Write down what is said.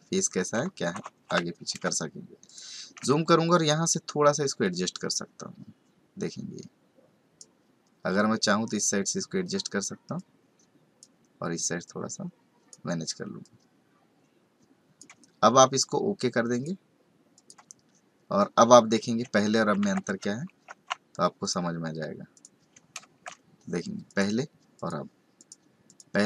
Face कैसा है, क्या है, आगे पीछे कर सकेंगे। जूम करूंगा और यहाँ से थोड़ा सा इसको एडजस्ट कर सकता हूँ, देखेंगे। अगर मैं चाहूँ तो इस साइड से इसको एडजस्ट कर सकता हूँ और इस साइड थोड़ा सा मैनेज कर लूँगा। अब आप इसको ओके कर देंगे और अब आप देखेंगे पहले और अब में अंतर क्या है, तो आपको समझ में आ जाएगा। देखेंगे पहले और अब।